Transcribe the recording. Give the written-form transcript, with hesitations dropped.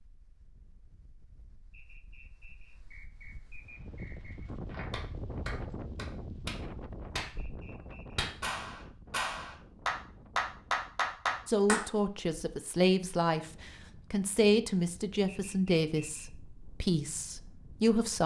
Soul tortures of a slave's life can say to Mr. Jefferson Davis, peace, you have suffered.